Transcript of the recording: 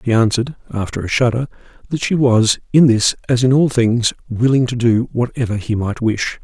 He answered, after a shudder, that she was, in this as in all things, willing to do whatever he might wish.